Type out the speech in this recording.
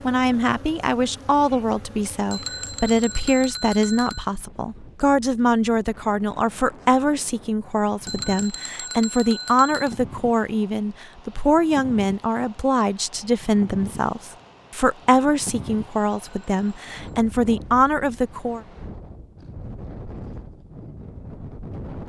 When I am happy, I wish all the world to be so, but it appears that is not possible. Guards of Monsieur the Cardinal are forever seeking quarrels with them, and for the honor of the corps even, the poor young men are obliged to defend themselves. Forever seeking quarrels with them, and for the honor of the corps...